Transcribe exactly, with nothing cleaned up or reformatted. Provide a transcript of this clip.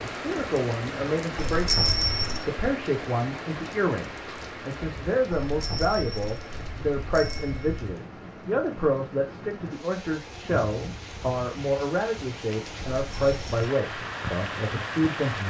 Spherical ones are made into bracelets. The pear-shaped ones into earrings. And since they're the most valuable, they're priced individually. The other pearls that stick to the oyster's shell are more erratically shaped and are priced by weight. So, like a huge bunch of